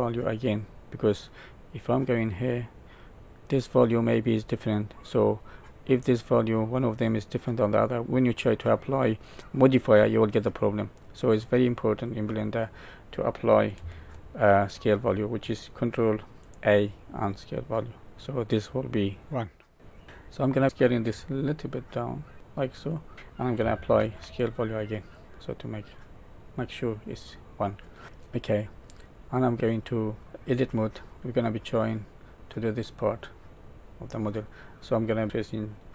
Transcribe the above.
value again, because if I'm going here, this value maybe is different. So if this value, one of them is different than the other, when you try to apply modifier, you will get the problem. So it's very important in Blender to apply scale value, which is Ctrl-A and scale value. So this will be 1. So I'm gonna scale this a little bit down like so, and I'm gonna apply scale value again, so to make sure it's 1. Okay, and I'm going to edit mode. We're gonna be trying to do this part of the model, so I'm gonna press in